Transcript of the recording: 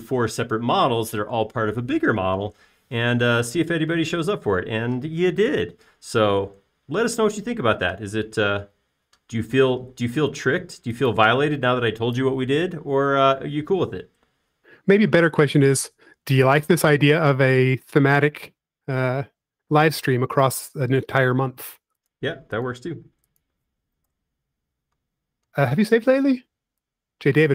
4 separate models that are all part of a bigger model and see if anybody shows up for it. And you did. So let us know what you think about that. Is it, do you feel tricked? Do you feel violated now that I told you what we did? Or are you cool with it? Maybe a better question is, do you like this idea of a thematic live stream across an entire month? Yeah, that works too. Have you saved lately? J. David.